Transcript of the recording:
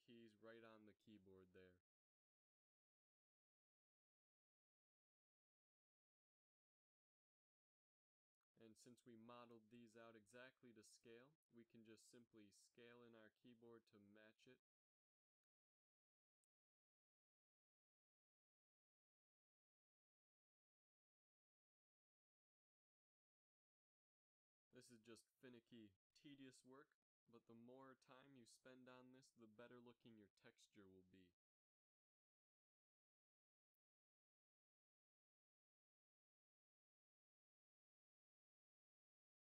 keys right on the keyboard there. And since we modeled these out exactly to scale, we can just simply scale in our keyboard to match it. This is just finicky, tedious work, but the more time you spend on this, the better looking your texture will be.